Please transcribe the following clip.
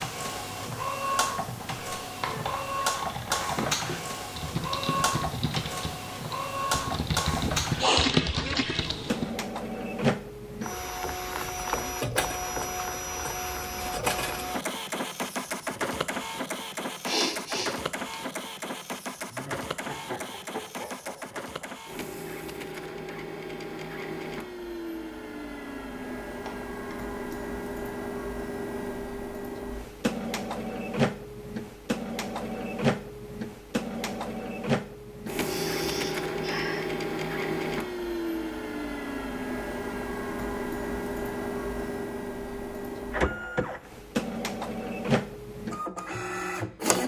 (no speech)